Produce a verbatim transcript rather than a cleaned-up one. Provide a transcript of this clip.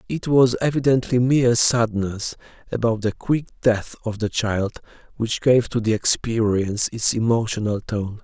It was evidently mere sadness about the quick death of the child which gave to the experience its emotional tone.